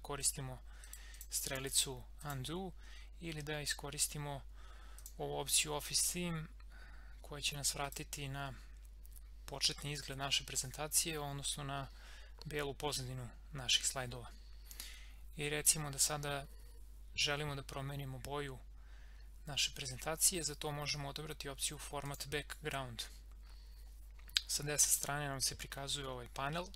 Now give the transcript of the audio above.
koristimo strelicu undo ili da iskoristimo ovu opciju Office Theme koja će nas vratiti na početni izgled naše prezentacije, odnosno na belu pozadinu naših slajdova. I recimo da sada želimo da promenimo boju naše prezentacije, za to možemo odabrati opciju Format Background. Sa desne strane nam se prikazuje ovaj panel